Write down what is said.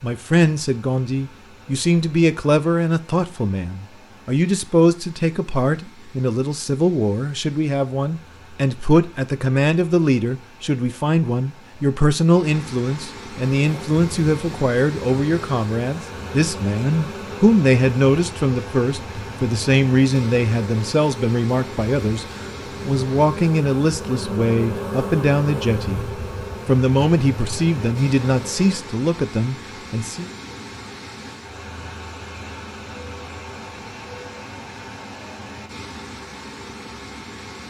"My friend," said Gondy, "you seem to be a clever and a thoughtful man. Are you disposed to take a part in a little civil war, should we have one, and put at the command of the leader, should we find one, your personal influence and the influence you have acquired over your comrades?" This man, whom they had noticed from the first, for the same reason they had themselves been remarked by others, was walking in a listless way up and down the jetty. From the moment he perceived them, he did not cease to look at them and see.